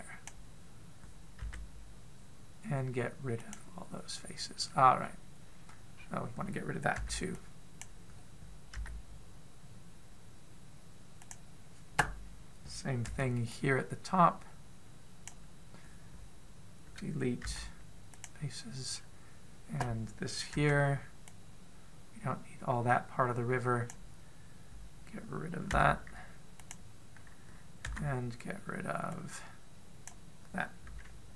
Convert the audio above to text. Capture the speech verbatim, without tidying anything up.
and get rid of all those faces. All right. Oh, we want to get rid of that too. Same thing here at the top. Delete faces. And this here, we don't need all that part of the river. Get rid of that. And get rid of that.